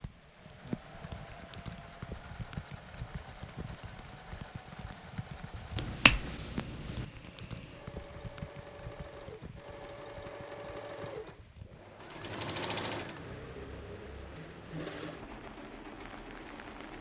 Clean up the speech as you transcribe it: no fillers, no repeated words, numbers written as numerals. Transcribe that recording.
(no speech)